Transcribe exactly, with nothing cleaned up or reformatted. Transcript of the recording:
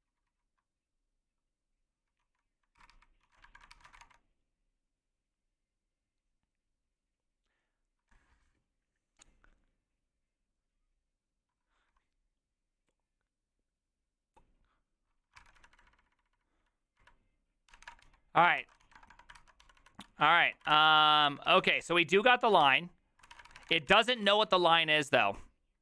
All right. All right. Um, okay, so we do got the line. It doesn't know what the line is, though.